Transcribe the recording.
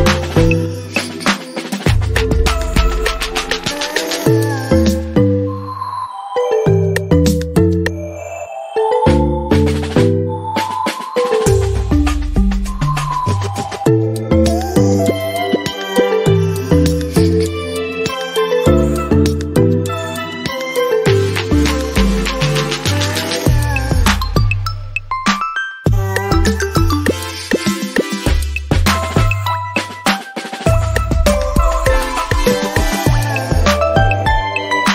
(no speech)